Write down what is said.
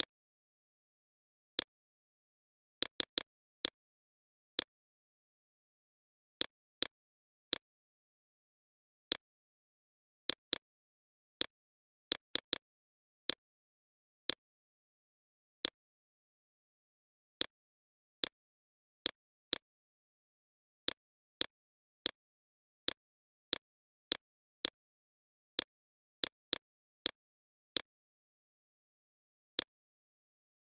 (no speech)